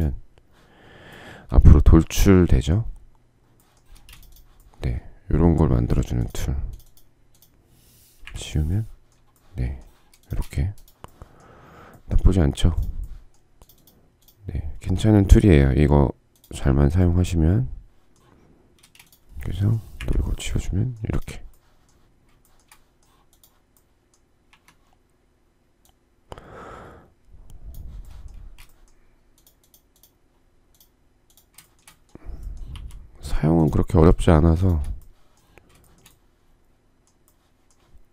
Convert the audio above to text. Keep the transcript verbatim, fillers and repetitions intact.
앞으로 돌출되죠. 네, 요런 걸 만들어주는 툴 지우면 네, 이렇게 나쁘지 않죠. 네, 괜찮은 툴이에요. 이거 잘만 사용하시면. 그래서 또 이거 지워주면 이렇게. 사용은 그렇게 어렵지 않아서